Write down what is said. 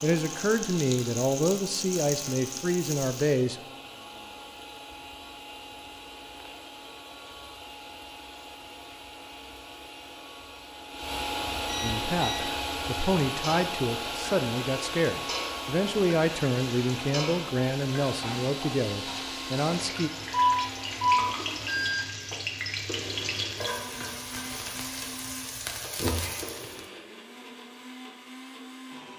It has occurred to me that although the sea ice may freeze in our bays, the pony tied to it suddenly got scared. Eventually I turned, leaving Campbell, Gran, and Nelson roped together, and on ski.